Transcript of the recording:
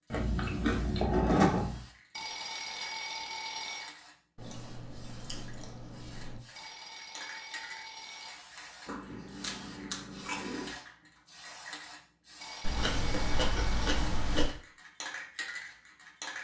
(no speech)